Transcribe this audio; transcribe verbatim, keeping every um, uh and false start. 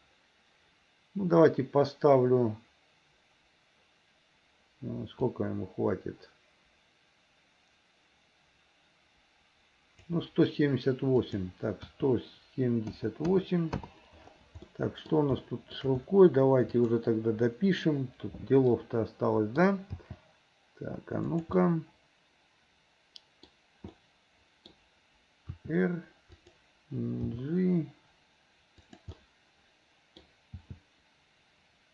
Ну, давайте поставлю, ну, сколько ему хватит. Ну, сто семьдесят восемь. Так, сто семьдесят восемь. Так, что у нас тут с рукой? Давайте уже тогда допишем. Тут делов-то осталось, да? Так, а ну-ка. R, G.